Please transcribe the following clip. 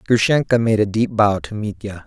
Grushenka made a deep bow to Mitya.